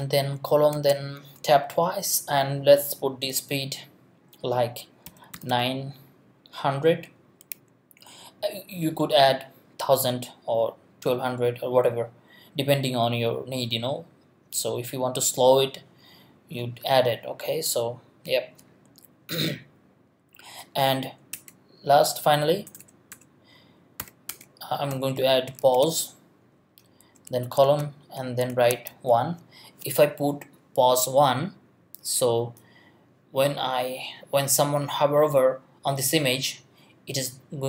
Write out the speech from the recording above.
then column, then tap twice, and let's put the speed like 900. You could add 1000 or 1200 or whatever, depending on your need, you know. So if you want to slow it, you'd add it. Okay, so yep. And finally I'm going to add pause, then column, and then write 1. If I put pause 1, so when someone hover over on this image, it is going